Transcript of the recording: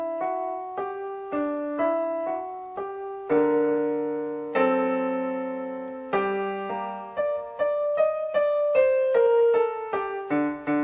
(no speech)